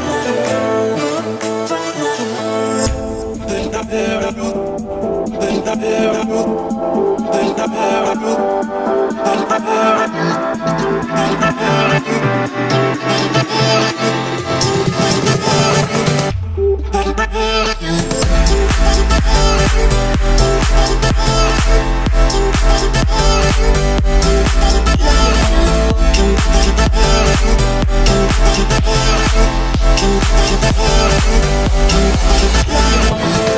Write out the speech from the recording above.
(no speech)